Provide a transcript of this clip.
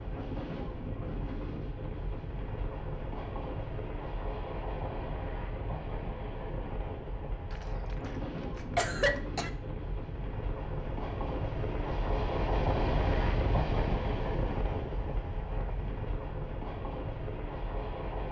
(no speech)